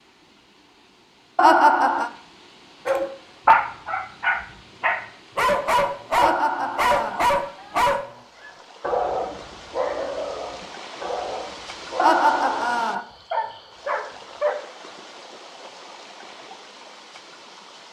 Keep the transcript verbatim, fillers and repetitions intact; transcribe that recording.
(no speech)